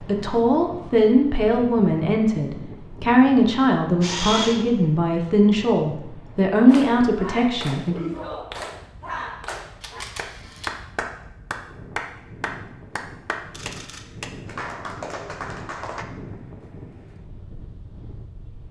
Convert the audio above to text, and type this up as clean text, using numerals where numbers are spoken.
A tall, thin, pale woman entered, carrying a child that was partly hidden by a thin shawl, their only outer protection.